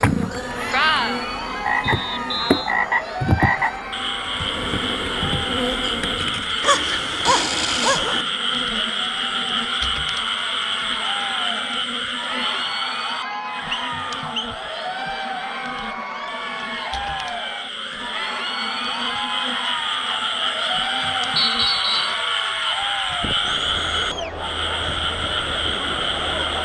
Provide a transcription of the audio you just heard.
(no speech)